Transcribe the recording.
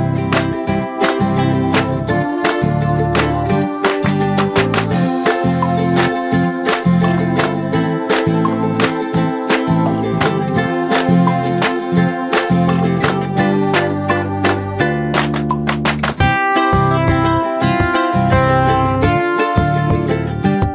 (no speech)